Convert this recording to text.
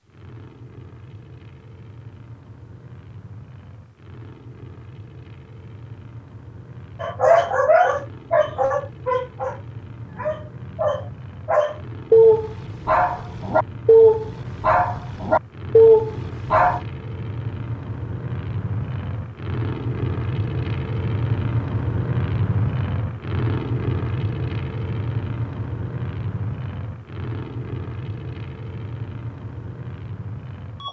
(no speech)